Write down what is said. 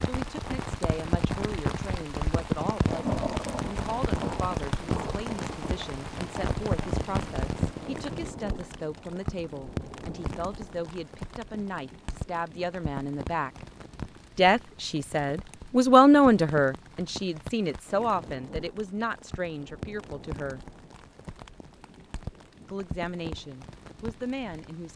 So he took next day a much earlier train than was at all pleasant, and called on her father to explain his position and set forth his prospects. He took his stethoscope from the table, and he felt as though he had picked up a knife to stab the other man in the back. Death, she said, was well known to her, and she had seen it so often that it was not strange or fearful to her. Examination was the man in whose